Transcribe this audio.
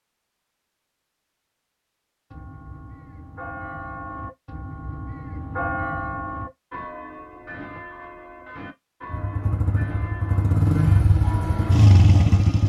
(no speech)